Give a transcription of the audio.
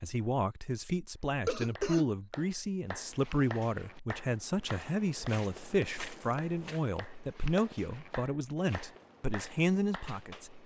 As he walked, his feet splashed in a pool of greasy and slippery water, which had such a heavy smell of fish fried in oil that Pinocchio thought it was Lent. But his hands in his pockets,